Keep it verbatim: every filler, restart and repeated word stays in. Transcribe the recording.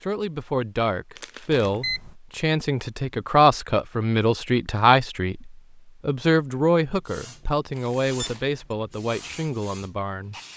Shortly before dark, Phil, chancing to take a crosscut from Middle Street to High Street, observed Roy Hooker pelting away with a baseball at the white shingle on the barn.